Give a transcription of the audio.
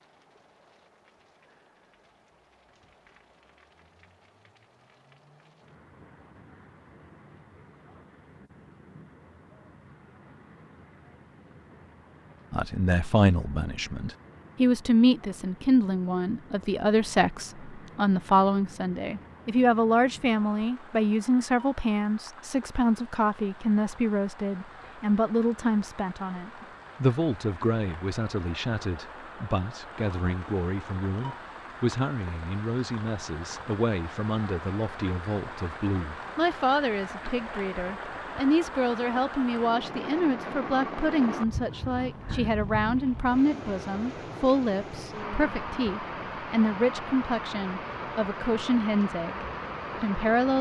But in their final banishment, he was to meet this enkindling one of the other sex on the following Sunday. If you have a large family, by using several pans, 6 pounds of coffee can thus be roasted, and but little time spent on it. The vault of grey was utterly shattered, but, gathering glory from ruin, was hurrying in rosy masses away from under the loftier vault of blue. My father is a pig breeder, and these girls are helping me wash the innards for black puddings and such like. She had a round and prominent bosom, full lips, perfect teeth, and the rich complexion of a Cochin hen's egg. In parallel